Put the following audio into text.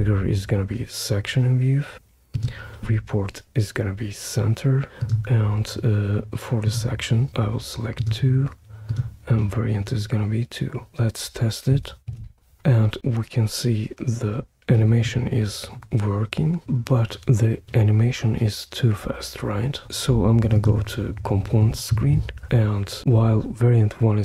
Trigger is gonna be section view. Report is gonna be center, and for the section I will select 2, and variant is gonna be 2. Let's test it, and we can see the animation is working, but the animation is too fast, right? So I'm gonna go to component screen, and while variant 1 is